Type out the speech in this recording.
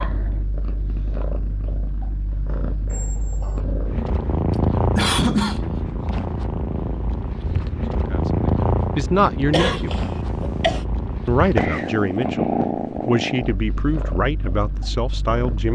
Is not your nephew right about Jerry Mitchell? Was she to be proved right about the self-styled Jimmy